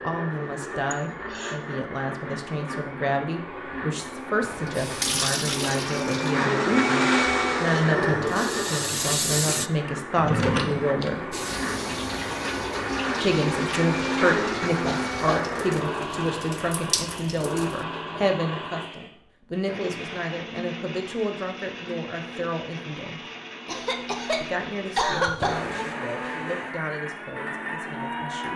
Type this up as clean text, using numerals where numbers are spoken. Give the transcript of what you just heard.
All men must die, thinking at last with a strange sort of gravity, which first suggested to Margaret the idea that he had been drinking, not enough to intoxicate himself, but enough to make his thoughts bewilder. Higgins' drink hurt Nicholas' heart. Higgins, to which the drunken Infidel Weaver had been accustomed. But Nicholas was neither an habitual drunkard nor a thorough infidel. He got near the screen, he looked down at his clothes, his hands, and shoes.